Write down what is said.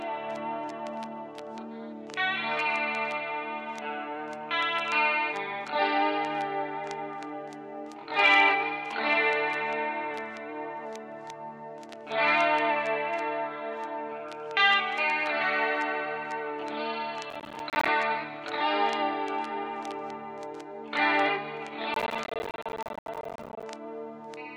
(no speech)